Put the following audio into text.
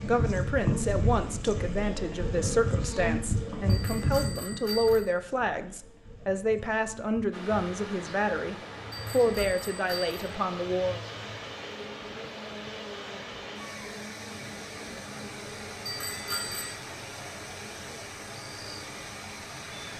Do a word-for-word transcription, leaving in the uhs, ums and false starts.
Governor Prince at once took advantage of this circumstance and compelled them to lower their flags as they passed under the guns of his battery. Forbear to dilate upon the war.